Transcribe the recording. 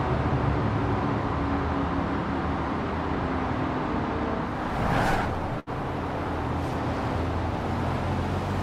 (no speech)